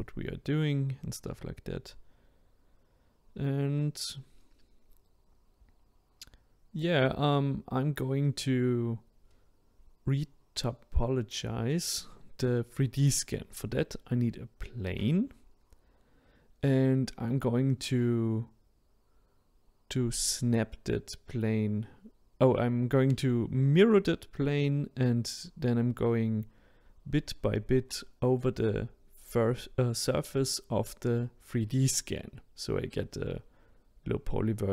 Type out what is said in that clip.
what we are doing and stuff like that. And yeah, I'm going to retopologize the 3D scan. For that I need a plane, and I'm going to snap that plane. Oh, I'm going to mirror that plane, and then I'm going bit by bit over the first surface of the 3D scan, so I get a low poly version